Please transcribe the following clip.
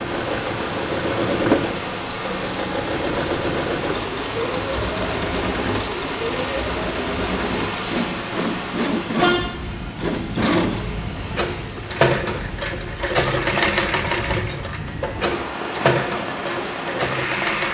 (no speech)